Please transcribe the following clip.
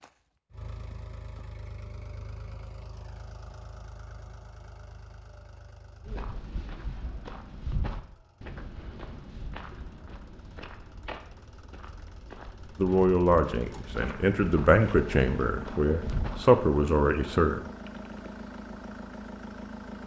The royal lodgings and entered the banquet chamber, where supper was already served.